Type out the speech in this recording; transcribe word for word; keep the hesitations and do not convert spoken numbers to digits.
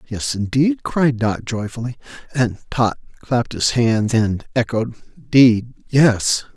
"Yes, indeed," cried Dot joyfully, and Tot clapped his hands and echoed, "'Deed, yes."